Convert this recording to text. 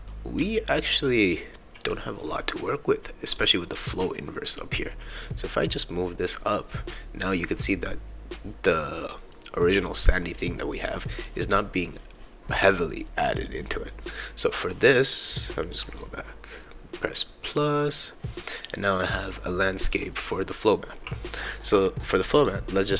we actually don't have a lot to work with, especially with the flow inverse up here. So if I just move this up, now you can see that the original sandy thing that we have is not being heavily added into it. So for this, I'm just gonna go back, press plus, and now I have a landscape for the flow map. So for the flow map, let's just